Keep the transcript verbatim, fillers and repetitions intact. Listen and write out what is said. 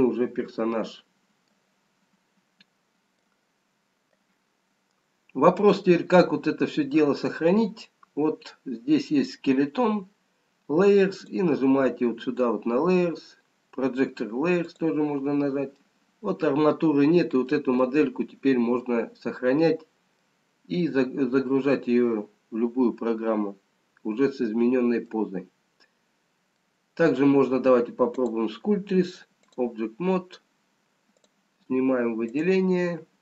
уже персонаж. Вопрос теперь, как вот это все дело сохранить. Вот здесь есть скелетон, Layers, и нажимаете вот сюда вот на Layers, Projector Layers тоже можно нажать. Вот арматуры нет, и вот эту модельку теперь можно сохранять и загружать ее в любую программу уже с измененной позой. Также можно, давайте попробуем Sculptris, Object Mode, снимаем выделение,